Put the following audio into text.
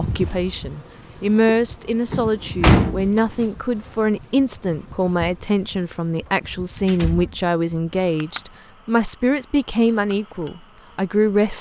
occupation, immersed in a solitude where nothing could for an instant call my attention from the actual scene in which I was engaged, my spirits became unequal. I grew restless